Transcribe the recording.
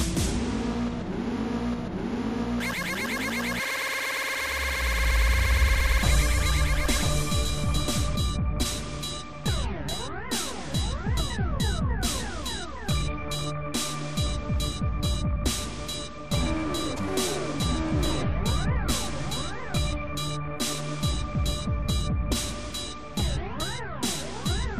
(no speech)